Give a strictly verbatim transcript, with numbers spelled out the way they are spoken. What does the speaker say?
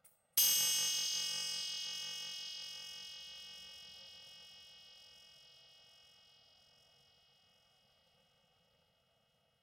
(no speech)